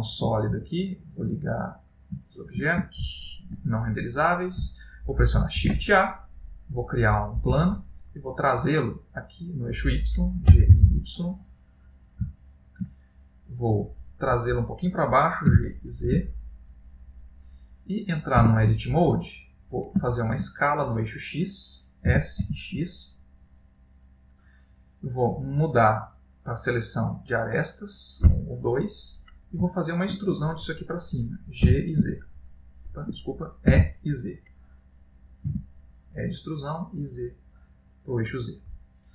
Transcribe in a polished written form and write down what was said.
sólido aqui, vou ligar os objetos não renderizáveis, vou pressionar Shift A, vou criar um plano e vou trazê-lo aqui no eixo Y, G e Y. Vou trazê-lo um pouquinho para baixo, G e Z. E entrar no Edit Mode, vou fazer uma escala no eixo X, S e X. Vou mudar para a seleção de arestas, 1 ou 2. E vou fazer uma extrusão disso aqui para cima, G e Z. Desculpa, E e Z. E de extrusão e Z para o eixo Z.